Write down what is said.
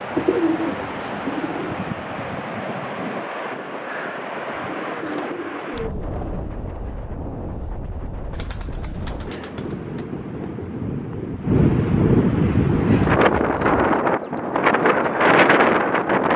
(no speech)